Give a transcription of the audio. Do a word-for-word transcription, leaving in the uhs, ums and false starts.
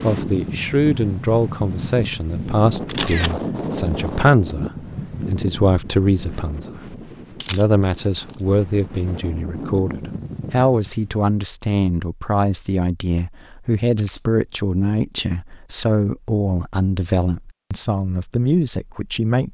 of the shrewd and droll conversation that passed between Sancho Panza and his wife Teresa Panza, and other matters worthy of being duly recorded. How was he to understand or prize the idea who had a spiritual nature so all undeveloped? Song of the music which he makes